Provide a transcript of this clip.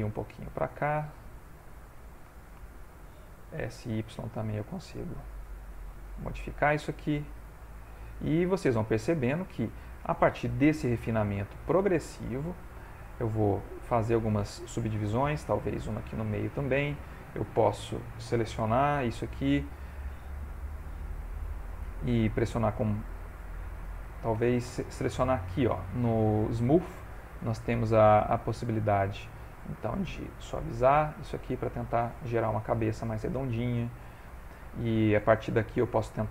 Um pouquinho para cá. SY também eu consigo modificar isso aqui. E vocês vão percebendo que a partir desse refinamento progressivo, eu vou fazer algumas subdivisões, talvez uma aqui no meio também. Eu posso selecionar isso aqui e pressionar com, talvez selecionar aqui, ó, no Smooth, nós temos a possibilidade então de suavizar isso aqui para tentar gerar uma cabeça mais redondinha. E a partir daqui eu posso tentar